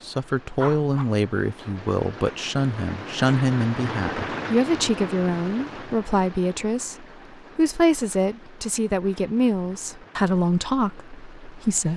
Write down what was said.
Suffer toil and labor if you will, but shun him and be happy. You have a cheek of your own, replied Beatrice. Whose place is it to see that we get meals? Had a long talk, he said.